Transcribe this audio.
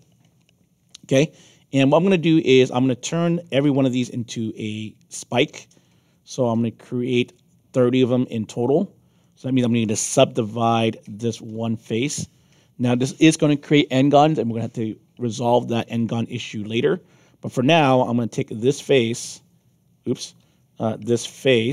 Okay, and what I'm going to do is I'm going to turn every one of these into a spike. So I'm going to create 30 of them in total. So that means I'm going to subdivide this one face. Now this is going to create n-gons, and we're going to have to resolve that n-gon issue later. But for now, I'm going to take this face, this face,